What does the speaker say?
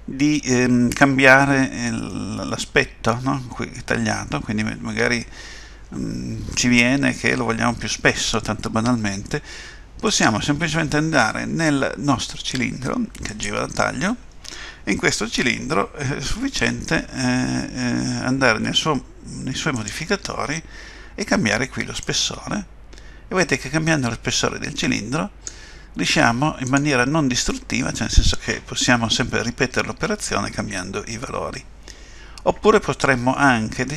di cambiare l'aspetto, no? Qui tagliato, quindi magari ci viene che lo vogliamo più spesso, tanto banalmente, possiamo semplicemente andare nel nostro cilindro che agiva da taglio, e in questo cilindro è sufficiente andare nei suoi modificatori e cambiare qui lo spessore, e vedete che cambiando lo spessore del cilindro riusciamo in maniera non distruttiva, cioè nel senso che possiamo sempre ripetere l'operazione cambiando i valori. Oppure potremmo anche